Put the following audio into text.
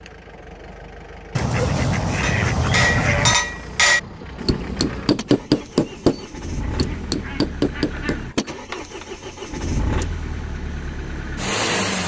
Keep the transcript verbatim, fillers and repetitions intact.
(no speech)